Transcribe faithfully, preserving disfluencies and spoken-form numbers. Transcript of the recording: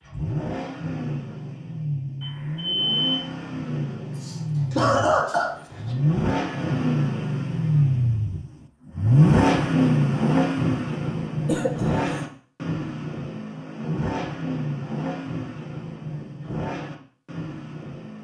(no speech)